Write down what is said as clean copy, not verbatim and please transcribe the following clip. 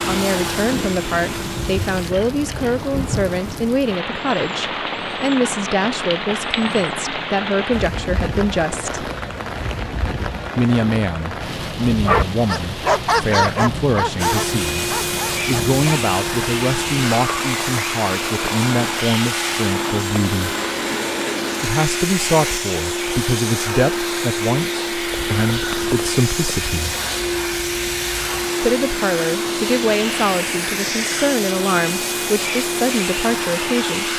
On their return from the park, they found Willoughby's clerical servant in waiting at the cottage, and Mrs. Dashwood was convinced that her conjecture had been just. Many a man, many a woman, fair and flourishing to see, is going about with a rusty, moth-eaten heart within that formless strength of beauty. It has to be sought for because of its depth at once and its simplicity. Quitted the parlor to give way in solitude to the concern and alarm which this sudden departure occasioned.